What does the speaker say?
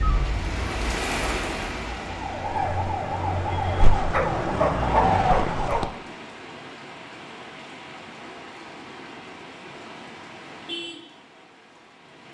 (no speech)